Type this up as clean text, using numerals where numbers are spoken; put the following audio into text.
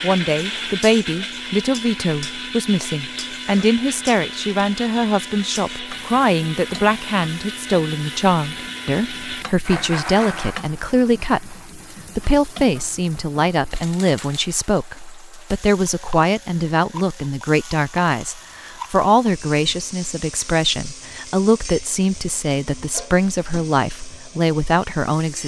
One day, the baby, little Vito, was missing, and in hysterics she ran to her husband's shop, crying that the Black Hand had stolen the child. Her features delicate and clearly cut. The pale face seemed to light up and live when she spoke, but there was a quiet and devout look in the great dark eyes, for all their graciousness of expression, a look that seemed to say that the springs of her life lay without her own existence.